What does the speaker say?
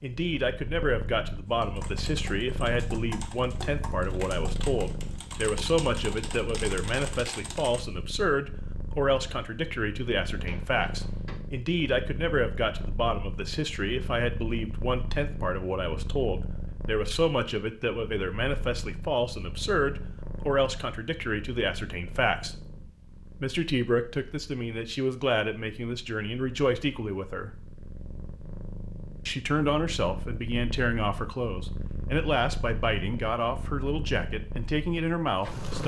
Indeed, I could never have got to the bottom of this history if I had believed 1/10 part of what I was told. There was so much of it that was either manifestly false and absurd, or else contradictory to the ascertained facts. Indeed, I could never have got to the bottom of this history if I had believed 1/10 part of what I was told. There was so much of it that was either manifestly false and absurd, or else contradictory to the ascertained facts. Mr. T-Brook took this to mean that she was glad at making this journey and rejoiced equally with her. She turned on herself and began tearing off her clothes, and at last, by biting, got off her little jacket, and taking it in her mouth,